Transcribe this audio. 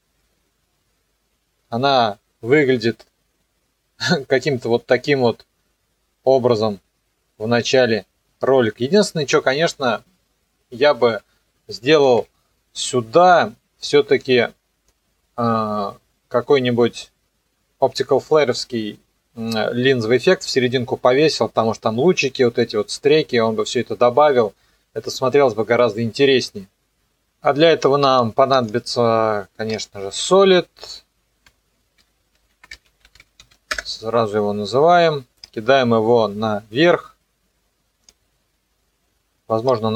она выглядит каким-то вот таким вот образом в начале ролика. Единственное, что, конечно, я бы сделал сюда все-таки какой-нибудь оптикал-флэровский линзовый эффект в серединку повесил, потому что там лучики, вот эти вот стреки, он бы все это добавил. Это смотрелось бы гораздо интереснее. А для этого нам понадобится, конечно же, Solid. Сразу его называем. Кидаем его наверх. Возможно,